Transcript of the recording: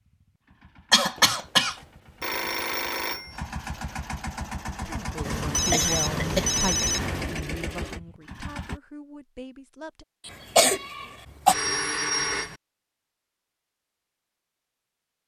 Who would babies love to?